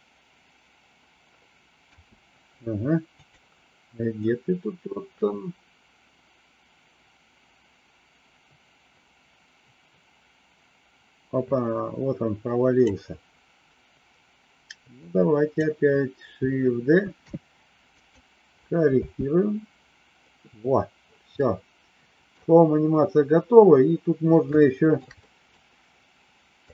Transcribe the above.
Ага. Где ты тут вот там? Опа, вот он провалился. Ну, давайте опять Shift D. Корректируем. Вот, все. Словом, анимация готова. И тут можно еще